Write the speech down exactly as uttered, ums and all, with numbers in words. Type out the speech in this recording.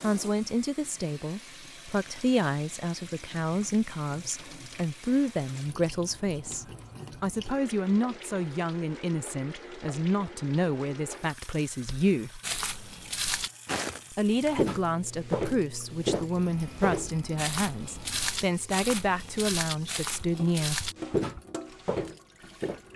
Hans went into the stable, plucked the eyes out of the cows and calves, and threw them in Gretel's face. I suppose you are not so young and innocent as not to know where this fact places you. Alida had glanced at the proofs which the woman had thrust into her hands, then staggered back to a lounge that stood near.